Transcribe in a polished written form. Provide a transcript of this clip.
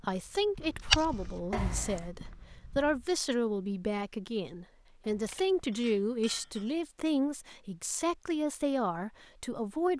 I think it probable, he said, that our visitor will be back again, and the thing to do is to leave things exactly as they are to avoid